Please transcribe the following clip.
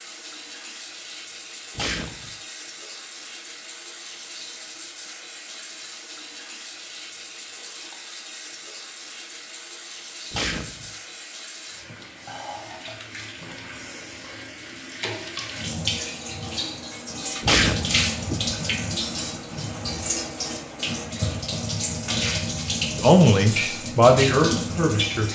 Only by the Earth's curvature